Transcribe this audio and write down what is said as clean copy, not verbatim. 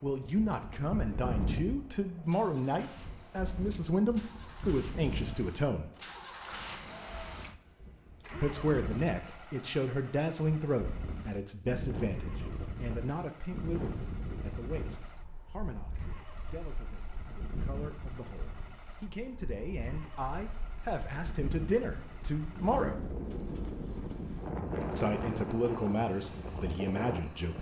"Will you not come and dine too, to-morrow night?" asked Mrs. Wyndham, who was anxious to atone. Put square at the neck, it showed her dazzling throat at its best advantage, and a knot of pink lilies at the waist harmonized delicately with the color of the whole. "He came today, and I have asked him to dinner to-morrow." Insight into political matters that he imagined jokingly.